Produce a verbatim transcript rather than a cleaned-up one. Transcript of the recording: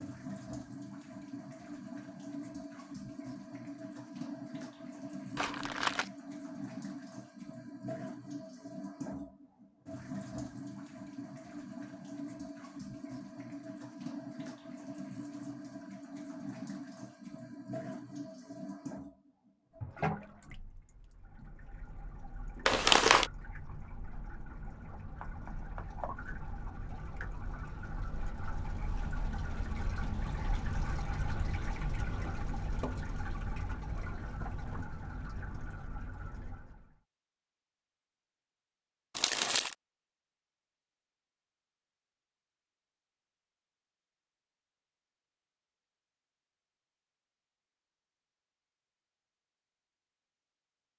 (no speech)